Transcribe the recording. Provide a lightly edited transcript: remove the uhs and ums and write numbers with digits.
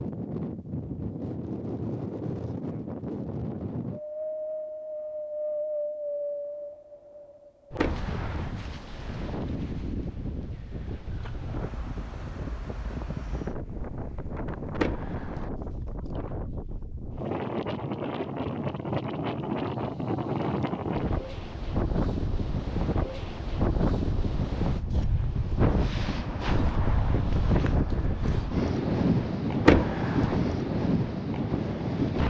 (no speech)